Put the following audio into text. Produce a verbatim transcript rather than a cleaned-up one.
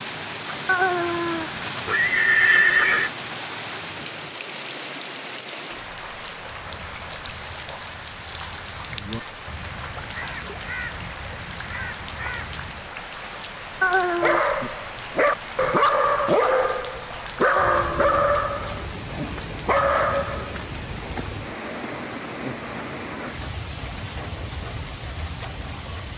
(no speech)